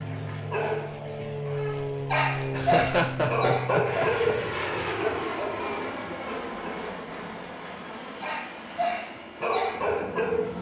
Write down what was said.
(no speech)